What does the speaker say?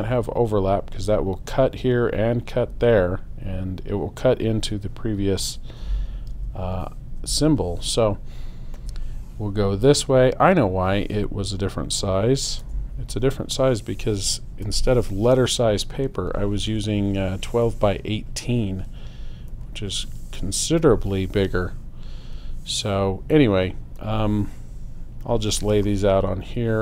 have overlap because that will cut here and cut there, and it will cut into the previous symbol. So we'll go this way. I know why it was a different size. It's a different size because instead of letter size paper, I was using 12 by 18, which is considerably bigger. So anyway, I'll just lay these out on here.